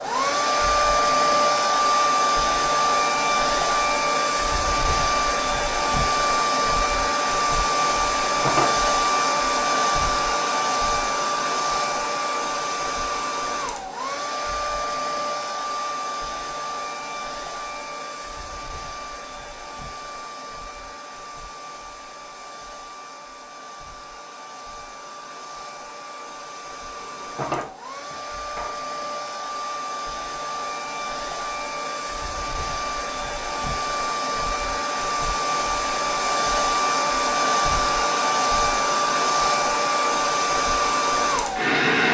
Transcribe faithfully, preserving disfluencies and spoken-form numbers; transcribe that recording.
(no speech)